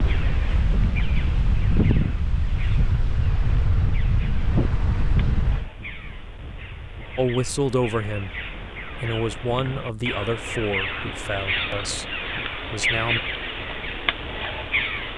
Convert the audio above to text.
Whistled over him, and it was one of the other 4 who fell. Was now